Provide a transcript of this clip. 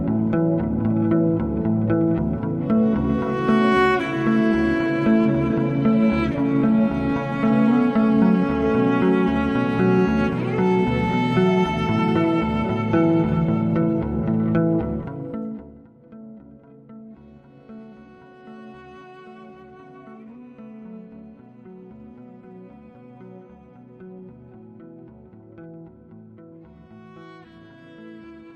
(no speech)